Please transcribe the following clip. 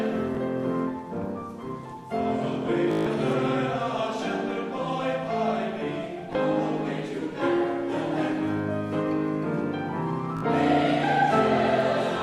(no speech)